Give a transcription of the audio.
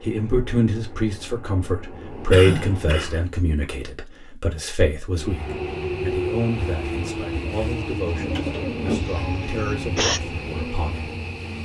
He importuned his priests for comfort, prayed, confessed, and communicated, but his faith was weak, and he owned that in spite of all his devotions, the strong terrors of death were upon him.